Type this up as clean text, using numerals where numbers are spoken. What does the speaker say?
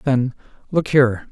then look here.